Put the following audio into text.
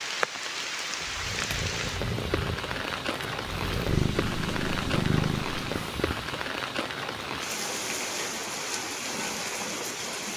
(no speech)